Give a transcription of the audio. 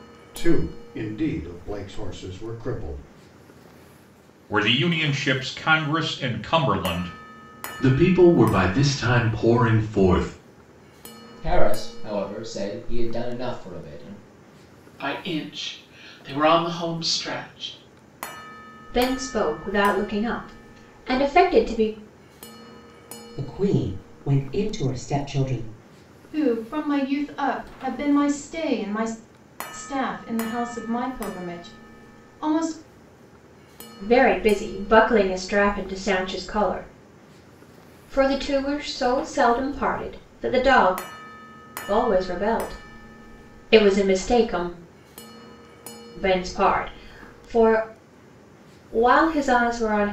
2, indeed, of Blake's horses were crippled. Were the Union ships Congress and Cumberland? The people were by this time pouring forth. Harris, however, said he had done enough for a bit. By inch, they were on the home stretch. Ben spoke without looking up, and affected to be... The Queen went into her stepchildren, who, from my youth up, have been my stay and my staff in the house of my pilgrimage. Almost very busy buckling a strap into Sancho's collar. For the two were so seldom parted that the dog always rebelled. It was a mistake on Ben's part, for while his eyes were on